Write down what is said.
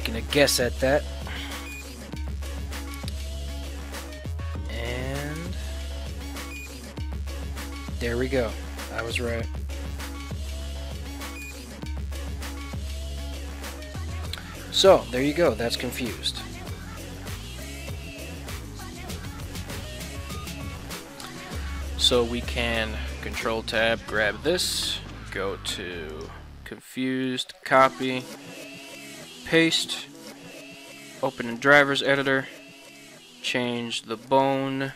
Taking a guess at that. And there we go. I was right. So, there you go. That's confused. So we can Control Tab, grab this, go to confused, copy, paste, open in drivers editor, change the bone